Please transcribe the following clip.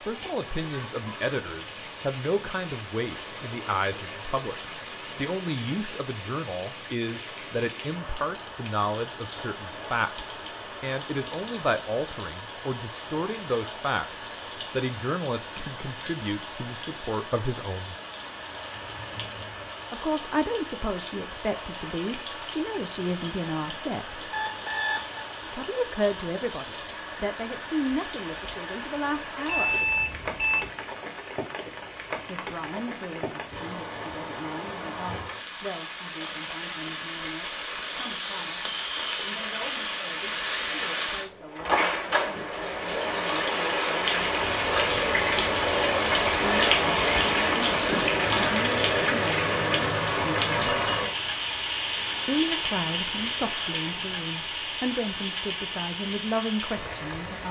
Personal opinions of the editors have no kind of weight in the eyes of the public. The only use of a journal is that it imparts the knowledge of certain facts, and it is only by altering or distorting those facts that a journalist can contribute to the support of his own. Of course, I don't suppose she expected to be. She knows she isn't in our set. It suddenly occurred to everybody that they had seen nothing of the children for the last hour. If Brian, who was acting, which she doesn't mind, went on, well, I do sometimes when there's no one else, come fast, and then all he said is, "You will play so long, Miss Wilson, and you see the children." Julia Cloud came softly into the room and went and stood beside him with loving question to